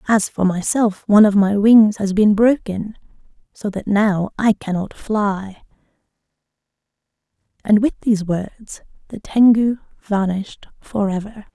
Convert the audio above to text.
As for myself, one of my wings has been broken, so that now I cannot fly." And with these words, the Tengu vanished forever.